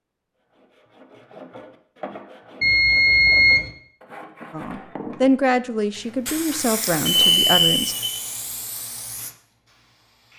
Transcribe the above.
Then gradually she could bring herself round to the utterance.